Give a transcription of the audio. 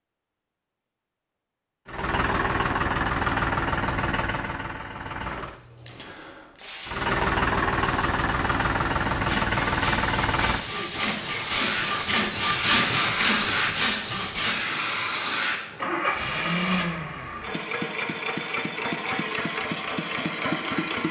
(no speech)